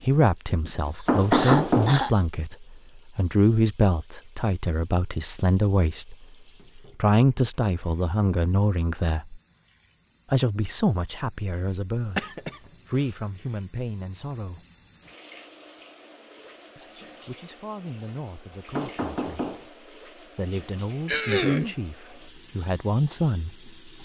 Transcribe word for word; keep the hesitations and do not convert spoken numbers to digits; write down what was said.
He wrapped himself closer in his blanket and drew his belt tighter about his slender waist, trying to stifle the hunger gnawing there. I shall be so much happier as a bird, free from human pain and sorrow. Which is far in the north of the cold country, there lived an old Indian chief who had one son